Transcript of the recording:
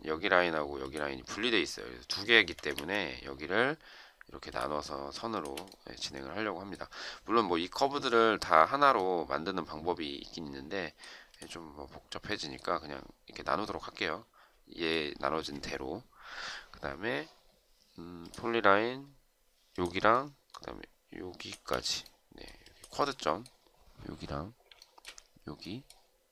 여기 라인하고 여기 라인이 분리되어 있어요. 그래서 두 개이기 때문에 여기를 이렇게 나눠서 선으로 진행을 하려고 합니다. 물론 뭐 이 커브들을 다 하나로 만드는 방법이 있긴 있는데 좀 뭐 복잡해지니까 그냥 이렇게 나누도록 할게요. 얘 나눠진 대로. 그 다음에 폴리라인 여기랑 그 다음에 여기까지, 네, 쿼드점 여기랑 여기